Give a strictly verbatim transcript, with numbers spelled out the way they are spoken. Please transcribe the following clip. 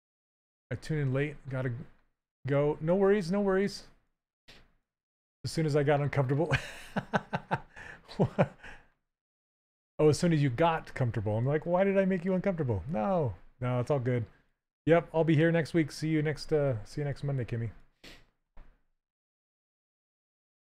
I tuned in late. Gotta go. No worries, no worries. As soon as I got uncomfortable. Oh, as soon as you got comfortable. I'm like, why did I make you uncomfortable? No, no, it's all good. Yep, I'll be here next week. See you next. Uh, see you next Monday, Kimmy.